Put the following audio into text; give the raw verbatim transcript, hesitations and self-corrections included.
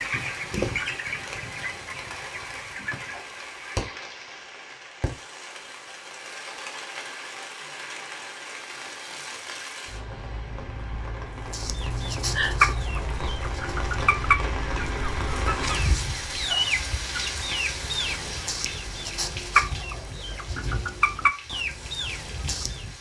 (no speech)